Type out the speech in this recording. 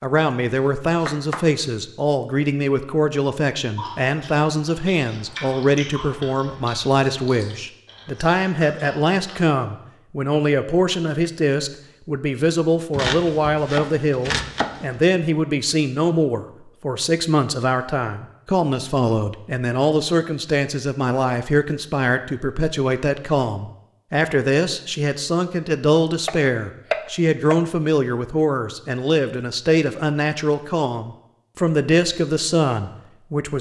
Around me there were thousands of faces, all greeting me with cordial affection, and thousands of hands, all ready to perform my slightest wish. The time had at last come when only a portion of his disk would be visible for a little while above the hills, and then he would be seen no more for 6 months of our time. Calmness followed, and then all the circumstances of my life here conspired to perpetuate that calm. After this, she had sunk into dull despair. She had grown familiar with horrors and lived in a state of unnatural calm. From the disk of the sun, which was